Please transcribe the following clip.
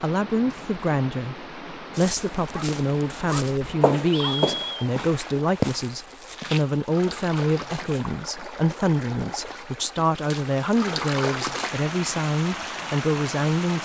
A labyrinth of grandeur, less the property of an old family of human beings and their ghostly likenesses, than of an old family of echoings and thunderings which start out of their 100 graves at every sound and go resounding